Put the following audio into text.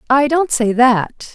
I don't say that.